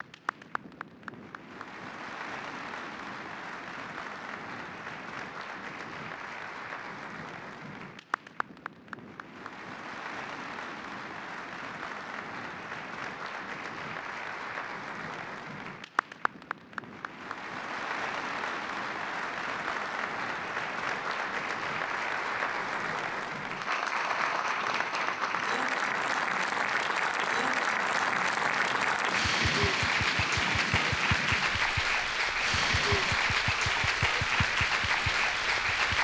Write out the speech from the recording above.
(no speech)